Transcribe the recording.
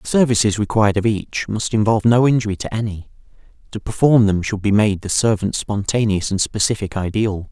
Services required of each must involve no injury to any. To perform them should be made the servant's spontaneous and specific ideal.